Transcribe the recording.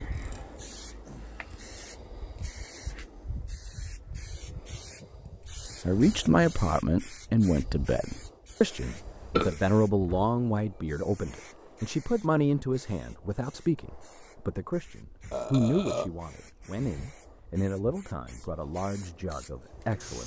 I reached my apartment and went to bed. Christian, with a venerable long white beard, opened it, and she put money into his hand without speaking. But the Christian, who knew what she wanted, went in, and in a little time brought a large jug of excellent